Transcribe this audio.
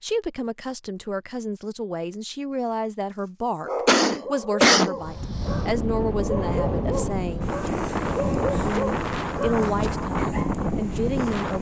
She had become accustomed to her cousin's little ways, and she realized that her bark was worse than her bite, as Nora was in the habit of saying, in a white tone, and bidding men